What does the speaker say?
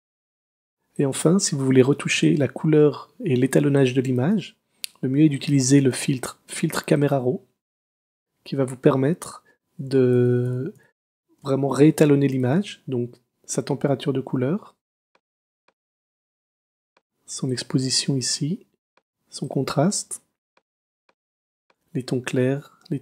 Et enfin, si vous voulez retoucher la couleur et l'étalonnage de l'image, le mieux est d'utiliser le filtre Camera Raw, qui va vous permettre de vraiment réétalonner l'image, donc sa température de couleur, son exposition ici, son contraste, les tons clairs, les